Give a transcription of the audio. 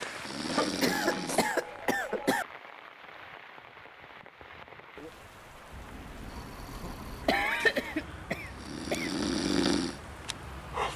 (no speech)